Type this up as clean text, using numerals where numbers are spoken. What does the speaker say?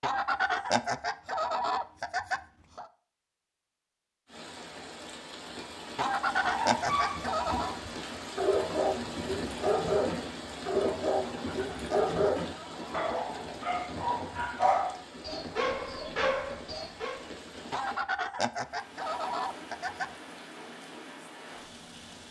(no speech)